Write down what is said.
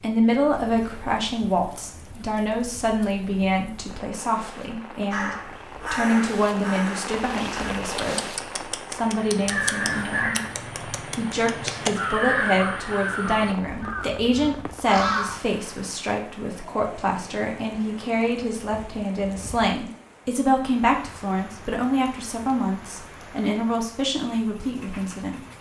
In the middle of a crashing waltz, Darno suddenly began to play softly, and, turning to one of the men who stood behind him, whispered, "Somebody dancing in here." He jerked his bullet head towards the dining room. The agent said his face was striped with court plaster, and he carried his left hand in a sling. Isabel came back to Florence, but only after several months, an interval sufficiently replete with incident.